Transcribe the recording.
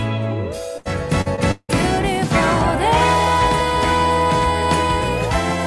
(no speech)